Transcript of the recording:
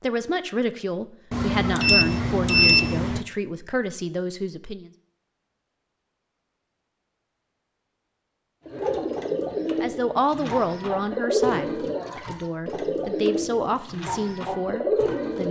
There was much ridicule. We had not learned 40 years ago to treat with courtesy those whose opinions. As though all the world were on her side. The door that they've so often seen before.